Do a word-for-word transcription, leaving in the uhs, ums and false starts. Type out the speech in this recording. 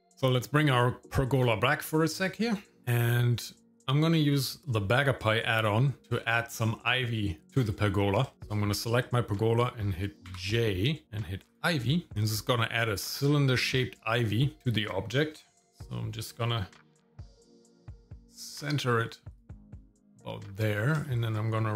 So let's bring our pergola back for a sec here. And I'm going to use the BaggerPie add-on to add some ivy to the pergola. So I'm going to select my pergola and hit J and hit ivy. And this is going to add a cylinder shaped ivy to the object. So I'm just going to center it about there. And then I'm going to